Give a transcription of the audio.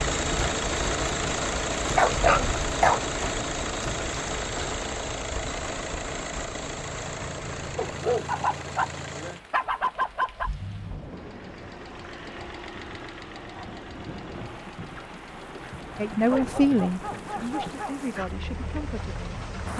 Take no ill feeling. You wish that everybody should be comfortable.